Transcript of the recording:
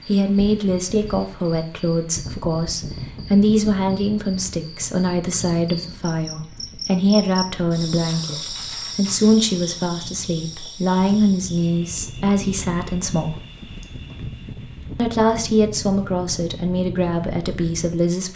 He had made Liz take off her wet clothes, of course, and these were hanging from sticks on either side of the fire, and he had wrapped her in a blanket, and soon she was fast asleep, lying on his knees as he sat and smoked. At last he had swum across it and made a grab at a piece of Liz's